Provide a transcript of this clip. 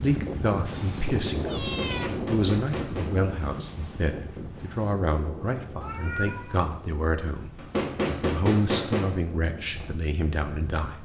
Sleek, dark, and piercing color, it was a night for the well housed and fed to draw around the bright fire and thank God they were at home, for the homeless, starving wretch that lay him down and died.